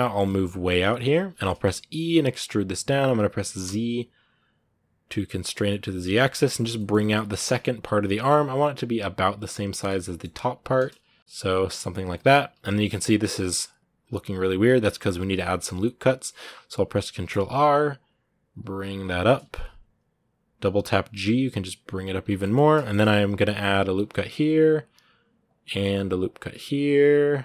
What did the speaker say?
I'll move way out here, and I'll press E and extrude this down. I'm going to press Z to constrain it to the Z-axis and just bring out the second part of the arm. I want it to be about the same size as the top part, so something like that. And then you can see this is looking really weird. That's because we need to add some loop cuts. So I'll press Ctrl-R, bring that up. Double tap G, you can just bring it up even more. And then I'm going to add a loop cut here, and a loop cut here.